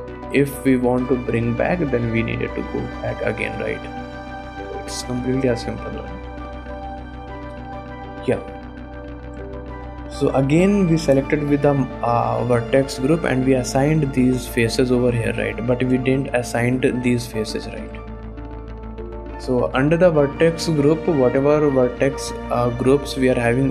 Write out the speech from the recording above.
if we want to bring back, then we needed to go back again, right? It's completely as simple. Yeah. So again we selected with the vertex group and we assigned these faces over here, right? But we didn't assign these faces, right? So under the vertex group, whatever vertex groups we are having